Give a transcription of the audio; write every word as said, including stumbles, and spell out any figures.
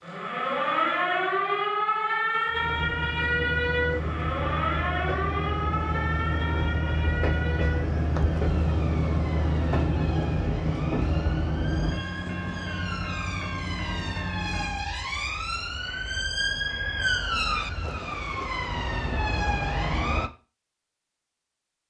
(no speech)